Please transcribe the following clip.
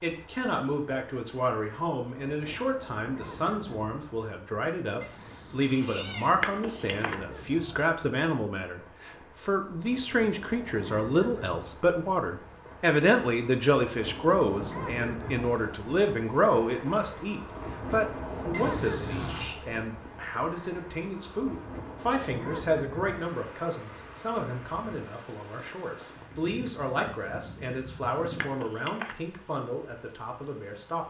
It cannot move back to its watery home, and in a short time the sun's warmth will have dried it up, leaving but a mark on the sand and a few scraps of animal matter. For these strange creatures are little else but water. Evidently, the jellyfish grows, and in order to live and grow, it must eat. But what does it eat, and how does it obtain its food? Five Fingers has a great number of cousins, some of them common enough along our shores. The leaves are like grass, and its flowers form a round pink bundle at the top of a bare stalk.